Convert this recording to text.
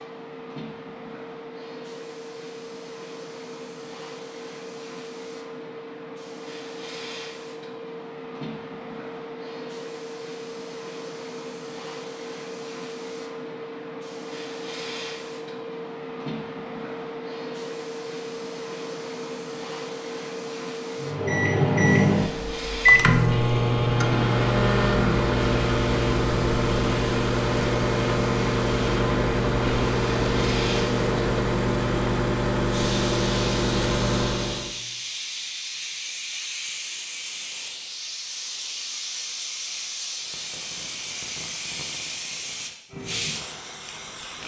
(no speech)